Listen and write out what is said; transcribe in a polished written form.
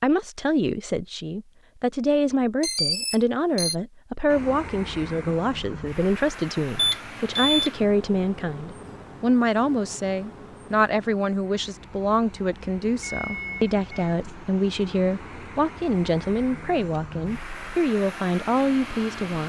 "I must tell you," said she, "that today is my birthday, and in honor of it, a pair of walking shoes or galoshes has been entrusted to me, which I am to carry to mankind." One might almost say, not everyone who wishes to belong to it can do so. They decked out, and we should hear, "Walk in, gentlemen, pray walk in. Here you will find all you please to want.